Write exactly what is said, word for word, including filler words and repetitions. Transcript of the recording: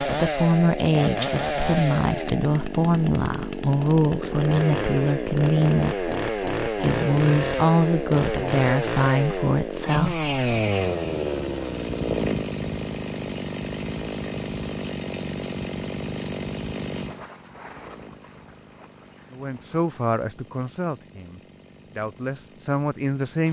The former age is epitomized into a formula or rule for molecular convenience. It will lose all the good of verifying for itself. Went so far as to consult him, doubtless somewhat in the same